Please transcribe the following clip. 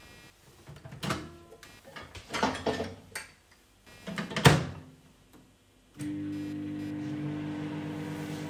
(no speech)